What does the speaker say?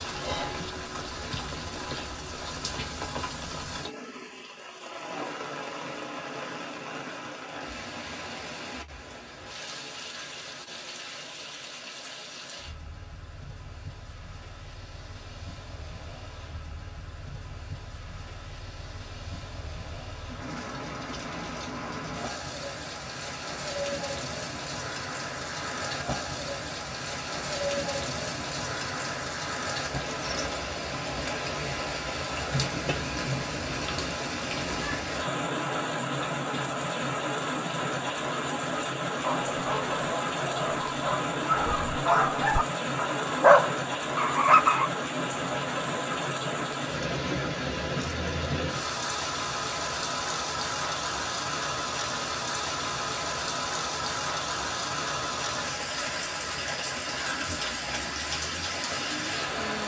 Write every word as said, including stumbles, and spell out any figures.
(no speech)